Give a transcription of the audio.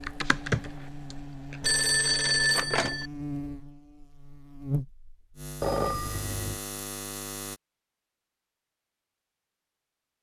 (no speech)